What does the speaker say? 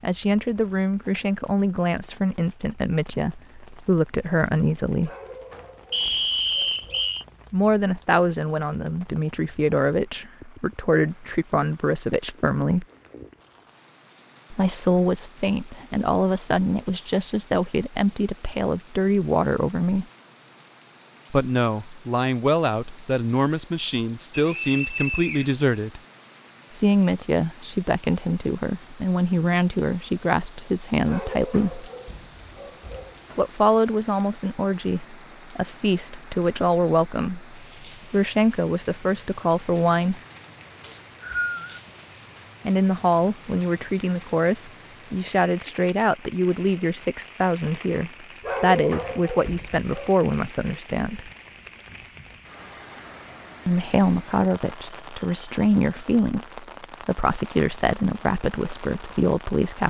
As she entered the room, Grushenka only glanced for an instant at Mitya, who looked at her uneasily. "More than 1,000 went on them, Dmitri Fyodorovich," retorted Trifon Borisovich firmly. My soul was faint, and all of a sudden it was just as though he had emptied a pail of dirty water over me. But no, lying well out, that enormous machine still seemed completely deserted. Seeing Mitya, she beckoned him to her, and when he ran to her, she grasped his hand tightly. What followed was almost an orgy, a feast to which all were welcome. Grushenka was the first to call for wine. And in the hall, when you were treating the chorus, you shouted straight out that you would leave your 6,000 here. That is, with what you spent before, we must understand. Mikhail Makarovich, to restrain your feelings, the prosecutor said in a rapid whisper to the old police captain.